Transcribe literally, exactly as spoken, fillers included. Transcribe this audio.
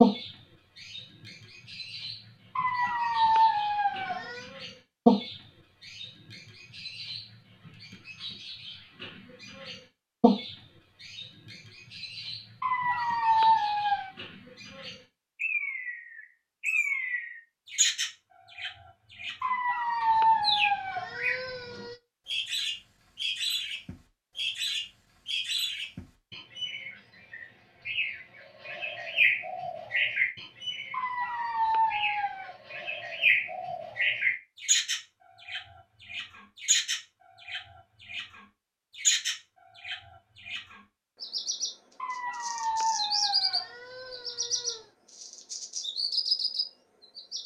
(no speech)